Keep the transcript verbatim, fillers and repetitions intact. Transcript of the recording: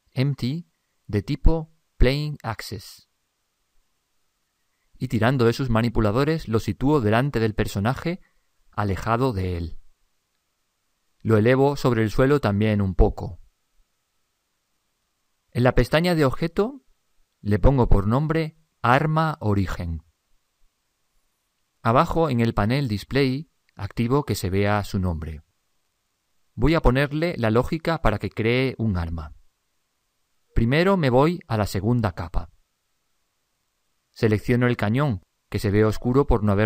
empty de tipo playingAccess. Y tirando de sus manipuladores lo sitúo delante del personaje, alejado de él. Lo elevo sobre el suelo también un poco. En la pestaña de objeto le pongo por nombre Arma Origen. Abajo en el panel Display activo que se vea su nombre. Voy a ponerle la lógica para que cree un arma. Primero me voy a la segunda capa. Selecciono el cañón, que se ve oscuro por no haber